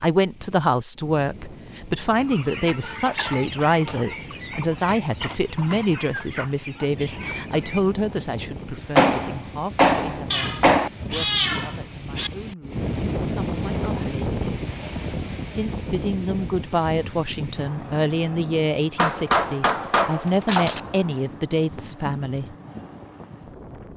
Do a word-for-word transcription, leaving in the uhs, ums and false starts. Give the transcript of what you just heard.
I went to the house to work, but finding that they were such late risers, and as I had to fit many dresses on Missus Davis, I told her that I should prefer giving half the day to her, working the other in my own room with some of my other lady patients. Since bidding them good-bye at Washington early in the year eighteen sixty, I've never met any of the Davis family.